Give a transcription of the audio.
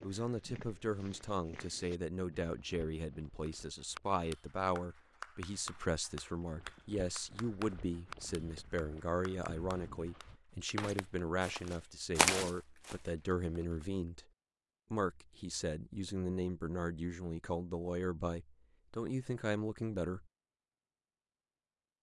It was on the tip of Durham's tongue to say that no doubt Jerry had been placed as a spy at the Bower, but he suppressed this remark. "Yes, you would be," said Miss Berengaria ironically, and she might have been rash enough to say more, but that Durham intervened. "Mark," he said, using the name Bernard usually called the lawyer by, "don't you think I am looking better?"